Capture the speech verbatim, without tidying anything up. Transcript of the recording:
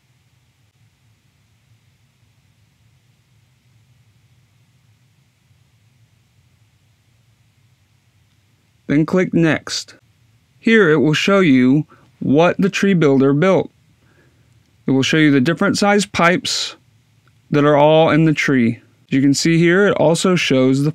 Then click Next. Here it will show you what the tree builder built. It will show you the different size pipes that are all in the tree. You can see here it also shows the